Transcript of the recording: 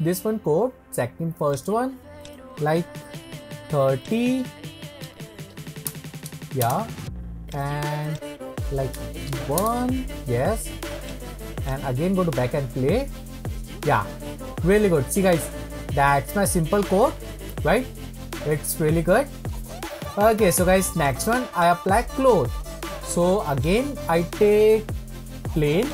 this one code, second first one like 30, yeah, and like 1, yes, and again go to back and play. Yeah, really good. See guys, that's my simple code, right? It's really good. Okay, so guys, next one I apply cloth. So again I take plane